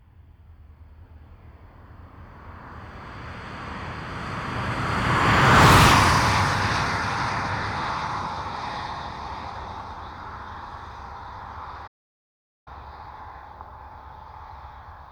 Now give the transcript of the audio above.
(no speech)